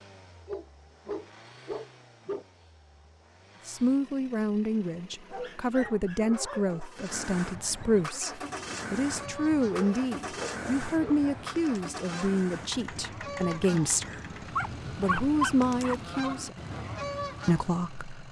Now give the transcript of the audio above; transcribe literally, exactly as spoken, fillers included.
Smoothly rounding ridge, covered with a dense growth of stunted spruce. It is true, indeed. You heard me accused of being a cheat and a gamester. But who's my accuser? Nine o'clock.